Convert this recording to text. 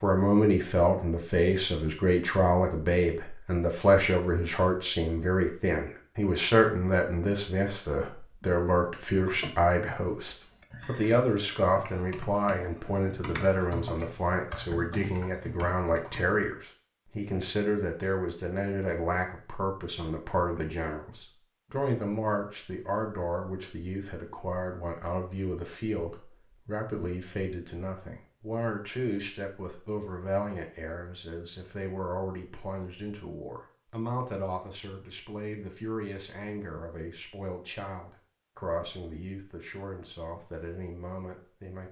For a moment he felt in the face of his great trial like a babe, and the flesh over his heart seemed very thin. He was certain that in this vista there lurked a fierce-eyed host. But the others scoffed in reply and pointed to the veterans on the flanks who were digging at the ground like terriers. He considered that there was denoted a lack of purpose on the part of the generals. During the march, the ardor which the youth had acquired when out of view of the field rapidly faded to nothing. One or two stepped with over-valiant airs, as if they were already plunged into war. A mounted officer displayed the furious anger of a spoiled child. Crossing the youth assured himself that at any moment they might